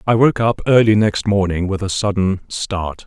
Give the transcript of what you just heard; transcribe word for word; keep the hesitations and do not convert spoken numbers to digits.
I woke up early next morning with a sudden start.